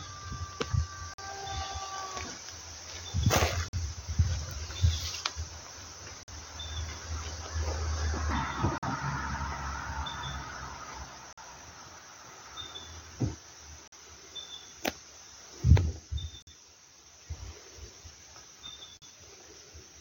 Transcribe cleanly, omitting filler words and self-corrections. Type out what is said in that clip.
(no speech)